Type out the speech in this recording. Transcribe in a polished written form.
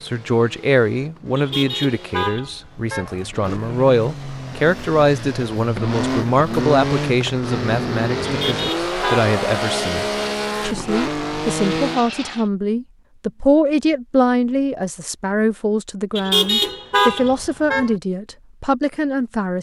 Sir George Airy, one of the adjudicators, recently Astronomer Royal, characterized it as one of the most remarkable applications of mathematics to physics that I have ever seen. Consciously, the simple-hearted humbly, the poor idiot blindly as the sparrow falls to the ground, the philosopher and idiot, publican and Pharisee,